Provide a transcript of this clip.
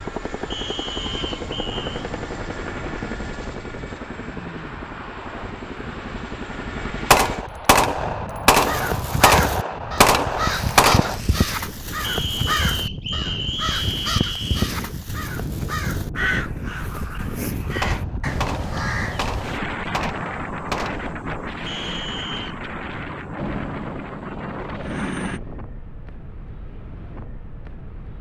(no speech)